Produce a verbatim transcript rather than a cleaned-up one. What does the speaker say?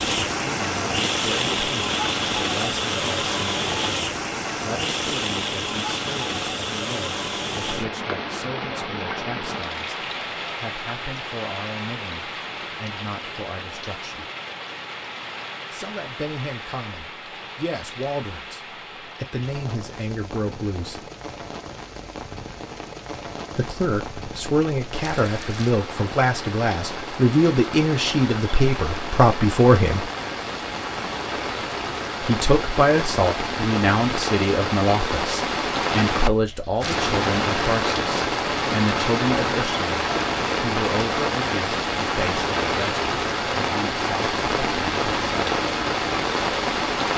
Ah, realmente eu gosto de boxing because that is stating that each servant of the Lord, with which that servants we are chastised, have happened for our enigma, and not for our destruction. Saw that Benny Hinn comment. Yes, Waldron's. At the name his anger broke loose. The clerk, swirling a cataract of milk from glass to glass, revealed the inner sheet of the paper propped before him. He took by assault the renowned city of Malaphus, and pillaged all the children of Tharsus, and the children of Ishmael, who were over against the face of the desert, and on the south of the land of Sidon.